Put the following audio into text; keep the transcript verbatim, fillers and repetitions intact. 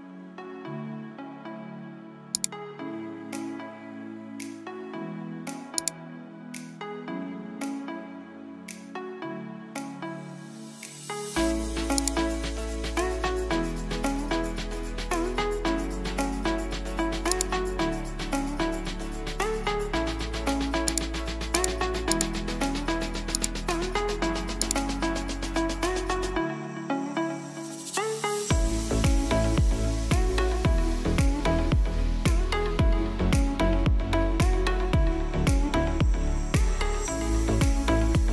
(no speech)